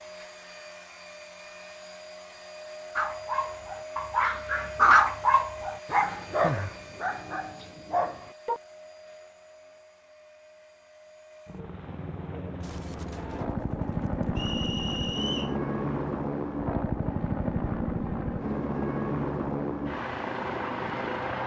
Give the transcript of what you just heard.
(no speech)